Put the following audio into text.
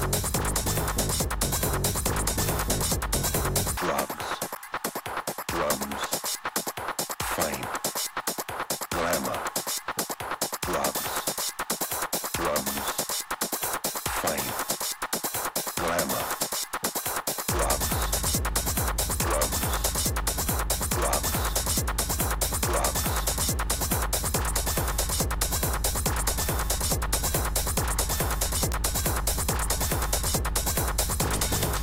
(no speech)